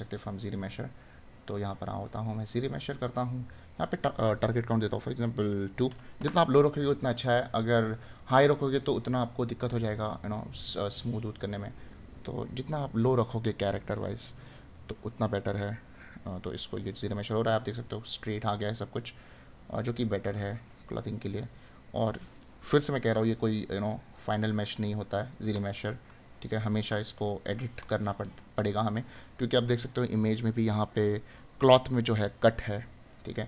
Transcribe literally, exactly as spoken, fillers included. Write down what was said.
सकते फ्रॉम ज़ी रिमेशर। तो यहाँ पर आता हूँ मैं ज़ी रिमेशर करता हूँ, यहाँ पे टारगेट काउंट देता हूँ फॉर एग्जांपल टू। जितना आप लो रखोगे उतना अच्छा है, अगर हाई रखोगे तो उतना आपको दिक्कत हो जाएगा यू नो स्मूथ आउट करने में। तो जितना आप लो रखोगे कैरेक्टर वाइज तो उतना बेटर है। तो इसको ये ज़ी रिमेशर हो रहा है, आप देख सकते हो स्ट्रेट आ गया है सब कुछ, जो कि बेटर है क्लॉथिंग के लिए। और फिर से मैं कह रहा हूँ ये कोई यू नो फाइनल मैश नहीं होता है ज़ी रिमेशर, ठीक है। हमेशा इसको एडिट करना पड़ेगा हमें, क्योंकि आप देख सकते हो इमेज में भी यहाँ पे क्लॉथ में जो है कट है, ठीक है।